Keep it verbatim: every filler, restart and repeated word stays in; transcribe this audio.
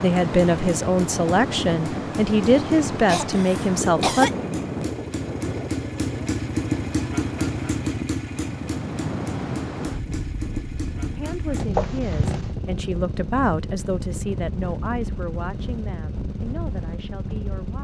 They had been of his own selection, and he did his best to make himself pleasant. Her hand was in his, and she looked about as though to see that no eyes were watching them. I know that I shall be your wife.